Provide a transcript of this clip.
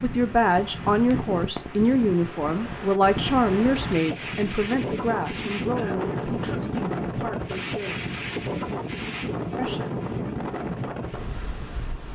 with your badge on your horse in your uniform, will I charm nursemaids and prevent the grass from growing under people's feet in the park they stand in. Impression.